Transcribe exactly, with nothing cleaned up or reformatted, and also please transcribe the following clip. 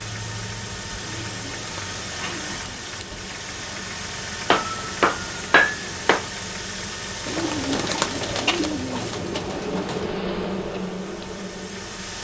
(no speech)